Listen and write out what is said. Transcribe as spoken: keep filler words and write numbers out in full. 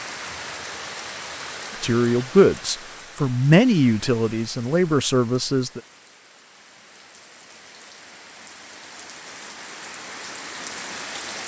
material goods for many utilities and labor services that